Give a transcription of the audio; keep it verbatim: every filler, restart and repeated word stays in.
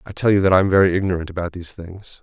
I tell you that I'm very ignorant about these things.